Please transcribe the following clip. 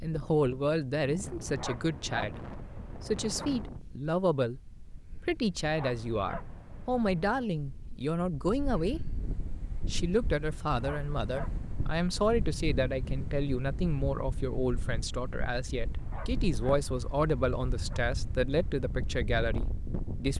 In the whole world, there isn't such a good child. Such a sweet, lovable, pretty child as you are. Oh, my darling, you're not going away? She looked at her father and mother. I am sorry to say that I can tell you nothing more of your old friend's daughter as yet. Katie's voice was audible on the stairs that led to the picture gallery. This